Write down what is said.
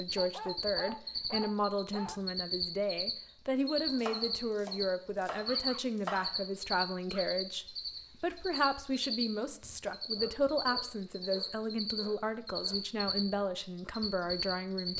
George III, and a model gentleman of his day, that he would have made the tour of Europe without ever touching the back of his travelling carriage. But perhaps we should be most struck with the total absence of those elegant little articles which now embellish and encumber our drawing room